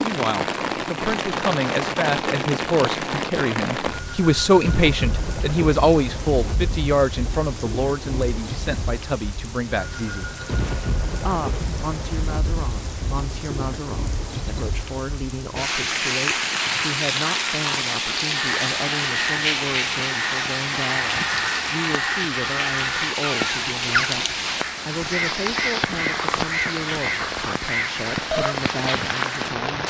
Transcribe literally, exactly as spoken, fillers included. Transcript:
Meanwhile, the prince was coming as fast as his horse could carry him. He was so impatient that he was always full fifty yards in front of the lords and ladies sent by Tubby to bring back Zizi. "Ah, Monsieur Mazarin, Monsieur Mazarin," said Rochefort, leaving off his curate, who had not found an opportunity of uttering a single word during the foregoing dialogue, "you will see whether I am too old to be now that. I will give a faithful account of the sum to your lordship," said Planchet, putting the bag under his arm.